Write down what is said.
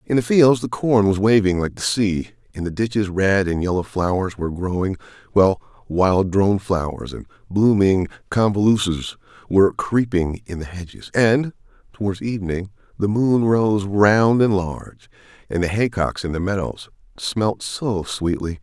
In the fields, the corn was waving like the sea. In the ditches, red and yellow flowers were growing, while wild drone flowers and blooming convoluces were creeping in the hedges. And, towards evening, the moon rose round and large, and the haycocks in the meadows smelt so sweetly.